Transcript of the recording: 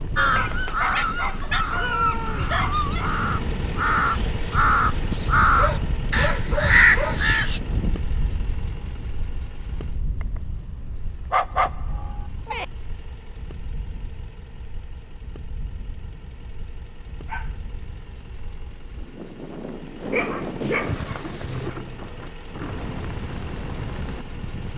(no speech)